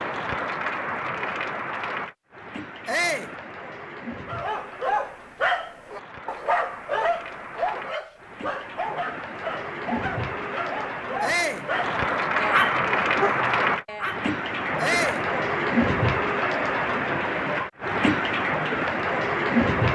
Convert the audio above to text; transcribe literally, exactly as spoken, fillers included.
Hey!